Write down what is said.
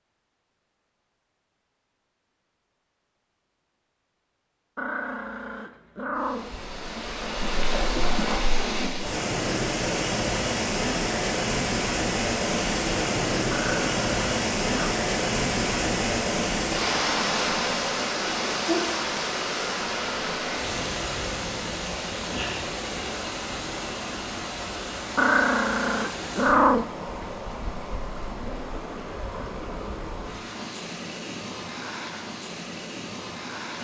(no speech)